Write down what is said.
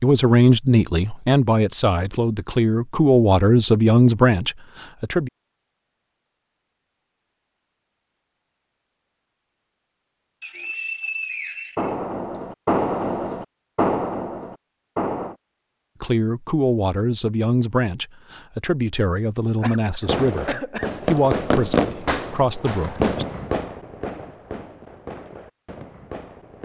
It was arranged neatly, and by its side flowed the clear, cool waters of Young's Branch, a tributary of the Little Manassas River. He walked briskly across the brook,